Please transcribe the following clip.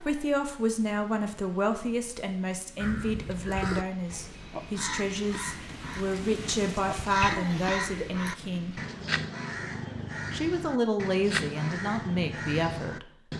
Frithiof was now one of the wealthiest and most envied of landowners. His treasures were richer by far than those of any king. She was a little lazy and did not make the effort.